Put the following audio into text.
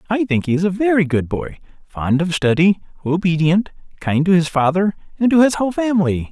I think he is a very good boy, fond of study, obedient, kind to his father and to his whole family.